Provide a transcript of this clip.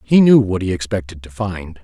He knew what he expected to find.